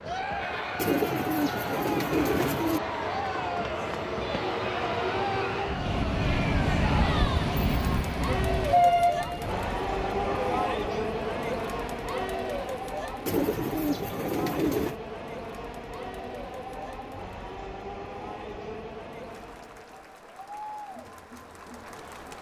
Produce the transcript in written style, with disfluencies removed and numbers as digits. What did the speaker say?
(no speech)